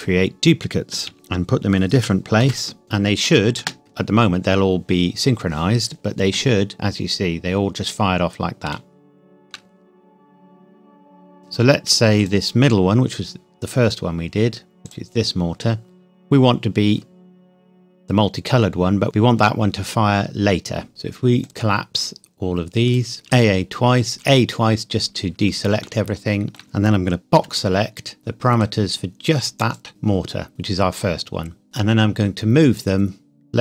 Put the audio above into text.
create duplicates and put them in a different place, and they should, at the moment they'll all be synchronized, but they should, as you see, they all just fired off like that. So let's say this middle one, which was the first one we did, which is this mortar, we want to be the multicolored one, but we want that one to fire later. So if we collapse all of these, A twice just to deselect everything, and then I'm going to box select the parameters for just that mortar, which is our first one, and then I'm going to move them